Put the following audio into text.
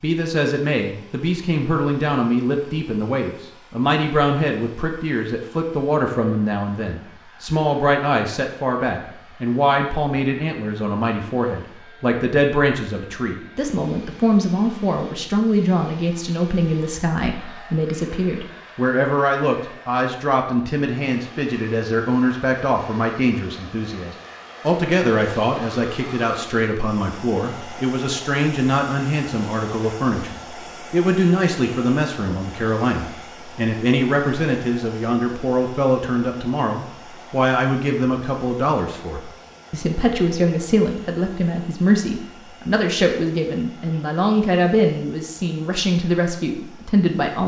Be this as it may, the beast came hurtling down on me lip deep in the waves, a mighty brown head with pricked ears that flicked the water from them now and then, small bright eyes set far back, and wide palmated antlers on a mighty forehead, like the dead branches of a tree. At this moment, the forms of all four were strongly drawn against an opening in the sky, and they disappeared. Wherever I looked, eyes dropped and timid hands fidgeted as their owners backed off from my dangerous enthusiasm. Altogether, I thought, as I kicked it out straight upon my floor, it was a strange and not unhandsome article of furniture. It would do nicely for the mess room on the Carolina, and if any representatives of yonder poor old fellow turned up tomorrow, why, I would give them a couple of dollars for it. This impetuous young assailant had left him at his mercy. Another shout was given, and La Longue Carabine was seen rushing to the rescue, attended by all